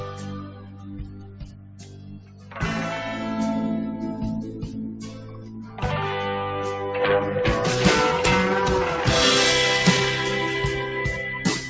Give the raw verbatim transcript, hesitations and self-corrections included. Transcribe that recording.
(no speech)